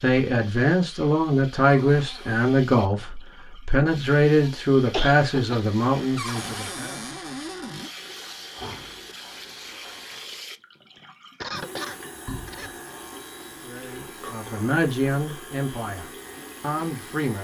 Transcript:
They advanced along the Tigris and the Gulf, penetrated through the passes of the mountains into the of the Magian Empire. John Freeman.